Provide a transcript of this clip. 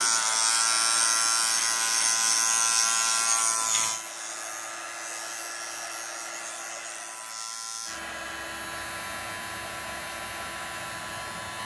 (no speech)